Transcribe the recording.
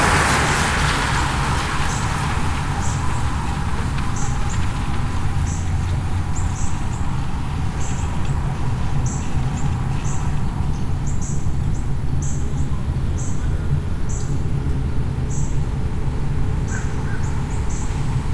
(no speech)